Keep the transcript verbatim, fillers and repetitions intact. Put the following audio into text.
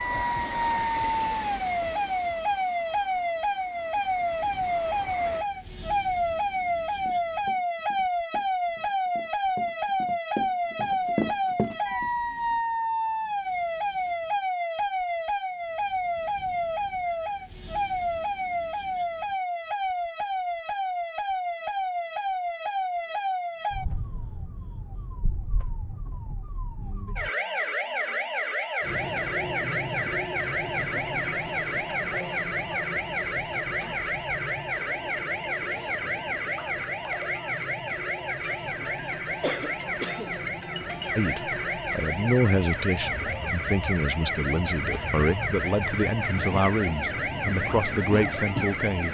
I had no hesitation in thinking as Mister Lindsay did. Hurry that led to the entrance of our rooms and across the great central cave.